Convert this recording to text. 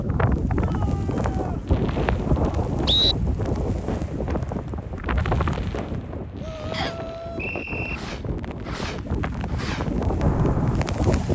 (no speech)